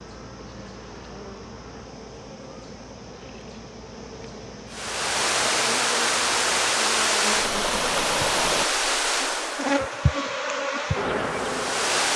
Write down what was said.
(no speech)